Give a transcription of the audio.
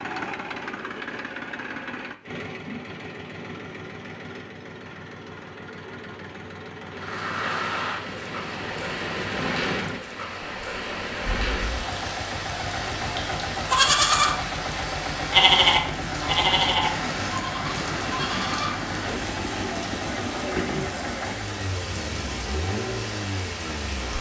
(no speech)